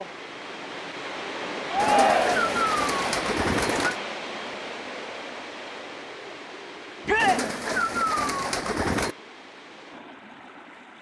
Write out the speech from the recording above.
Good!